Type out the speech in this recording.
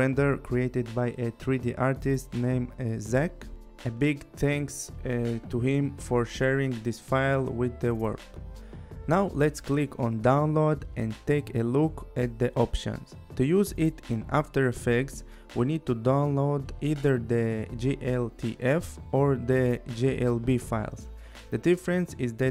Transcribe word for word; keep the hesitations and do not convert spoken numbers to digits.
render created by a three D artist named uh, Zach. A big thanks uh, to him for sharing this file with the world. Now let's click on download and take a look at the options. To use it in After Effects, we need to download either the G L T F or the G L B files. The difference is that